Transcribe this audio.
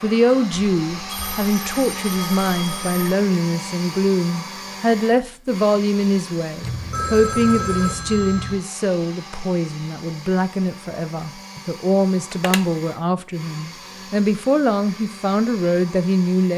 For the old Jew, having tortured his mind by loneliness and gloom, had left the volume in his way, hoping it would instill into his soul the poison that would blacken it forever. The Or Mr. Bumble were after him, and before long he found a road that he knew led